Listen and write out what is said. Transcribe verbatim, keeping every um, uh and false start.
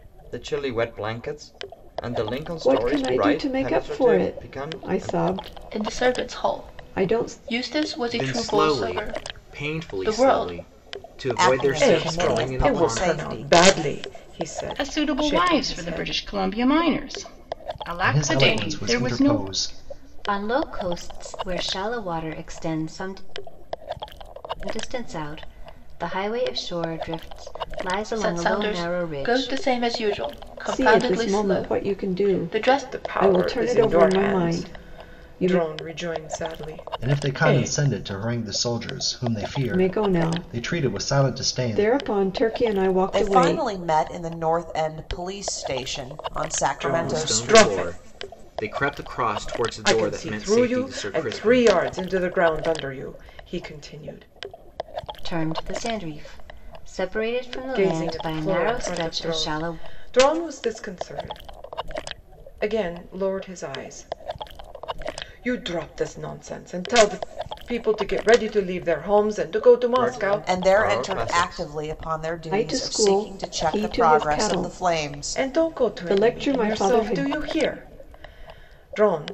the chilly wet blankets, and the Lincoln Stories bright, what can I do to make up for it? I sobbed. It deserved its hole. I don't... Eustace was a then true slowly, goal setter. Painfully the slowly, world. To avoid their ships going in upon her. Badly, he said. As suitable wives for the British Columbia miners. Alaxidane, there was no... On low coasts where shallow water extends some distance out, the highway of shore drifts lies along a low narrow ridge. Goes the same as usual. See at this moment what you can do. The dress, the power I will turn it over in my hands. mind. You Drone rejoined sadly. And if they condescended to harangue the soldiers, whom they feared, may go now. They treated with silent disdain. Thereupon, Turkey and I walked they away. They finally met in the North End police station on Sacramento Street. They crept across towards the door that meant safety to Sir Crispin. And three yards into the ground under you, he continued. Turned to the sand reef, separated from the Gazing land by a narrow stretch of shallow... Drone was disconcerted. Again, lowered his eyes. You drop this nonsense and tell the people to get ready to leave their homes and to go to Moscow. And there entered actively upon their duties of seeking to check the progress of the flames. And don't go to the lecture my father had... Do you hear? Drone